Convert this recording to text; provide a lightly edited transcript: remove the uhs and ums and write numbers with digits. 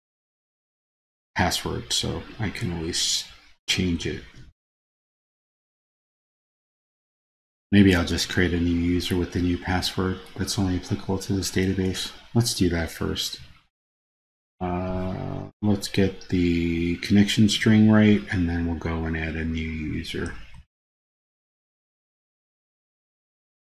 password, so I can always change it. Maybe I'll just create a new user with the new password that's only applicable to this database. Let's do that first. Let's get the connection string right, and then we'll go and add a new user.